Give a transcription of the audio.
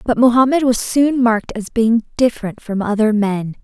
But Muhammad was soon marked as being different from other men.